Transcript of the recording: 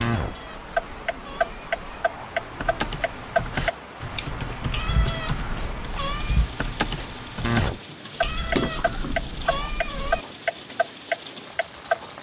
(no speech)